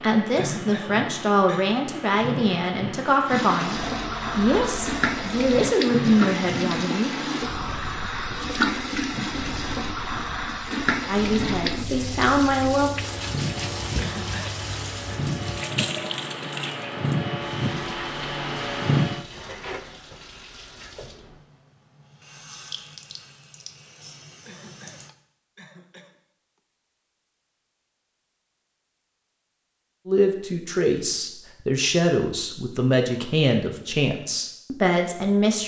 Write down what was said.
At this, the French doll ran to Raggedy Ann and took off her bonnet. "Yes, there is a rip in your head, Raggedy." Raggedy's head. "They found my look." Live to trace their shadows with the magic hand of chance. Beds and mystery.